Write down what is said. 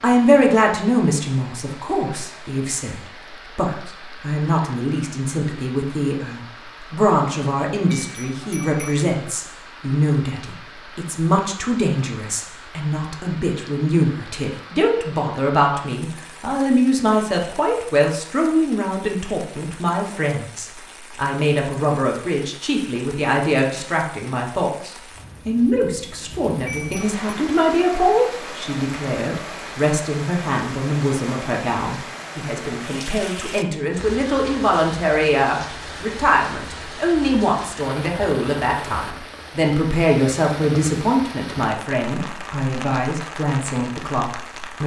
"I am very glad to know, Mr. Moss, of course," Eve said. "But I am not in the least in sympathy with the, branch of our industry he represents. You know, Daddy, it's much too dangerous and not a bit remunerative." "Don't bother about me. I'll amuse myself quite well strolling round and talking to my friends. I made up a rubber of bridge chiefly with the idea of distracting my thoughts." "A most extraordinary thing has happened, my dear Paul," she declared, resting her hand on the bosom of her gown. "He has been compelled to enter into a little involuntary, retirement. Only once during the whole of that time." "Then prepare yourself for a disappointment, my friend," I advised, glancing at the clock.